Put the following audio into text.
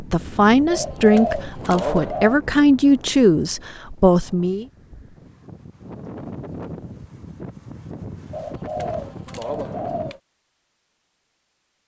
the finest drink of whatever kind you choose, both me.